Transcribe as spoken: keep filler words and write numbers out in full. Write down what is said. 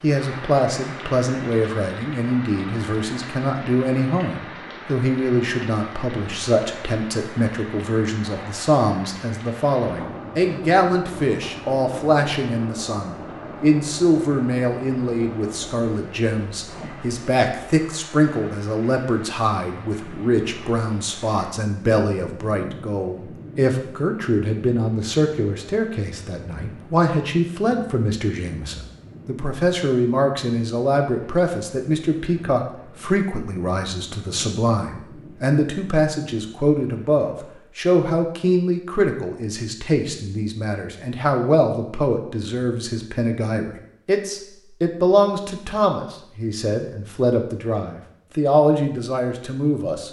He has a placid, pleasant way of writing, and indeed his verses cannot do any harm, though he really should not publish such attempts at metrical versions of the Psalms as the following. A gallant fish, all flashing in the sun, in silver mail inlaid with scarlet gems, his back thick sprinkled as a leopard's hide, with rich brown spots and belly of bright gold. If Gertrude had been on the circular staircase that night, why had she fled from Mister Jameson? The professor remarks in his elaborate preface that Mister Peacock frequently rises to the sublime, and the two passages quoted above show how keenly critical is his taste in these matters, and how well the poet deserves his panegyric. It's, it belongs to Thomas, he said, and fled up the drive. Theology desires to move us,